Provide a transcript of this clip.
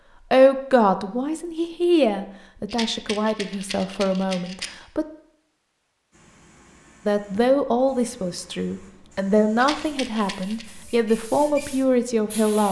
Oh God, why isn't he here? Natasha quieted herself for a moment, but that though all this was true, and though nothing had happened, yet the former purity of her love